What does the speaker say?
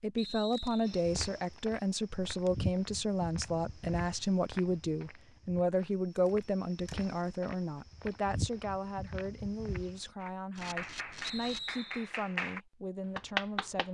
It befell upon a day Sir Ector and Sir Percival came to Sir Launcelot, and asked him what he would do, and whether he would go with them unto King Arthur or not. With that Sir Galahad heard in the leaves cry on high, "Knight, keep thee from me, within the term of 7